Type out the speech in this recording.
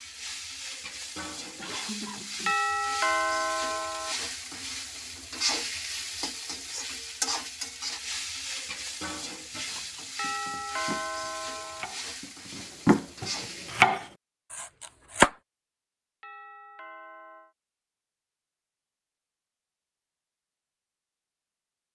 (no speech)